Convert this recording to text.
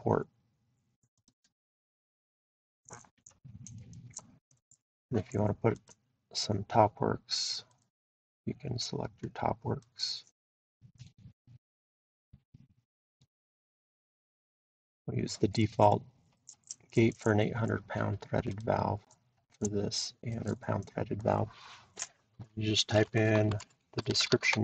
port. And if you want to put some TopWorks, you can select your TopWorks. We'll use the default gate for an 800-pound threaded valve for this 800-pound threaded valve. You just type in the description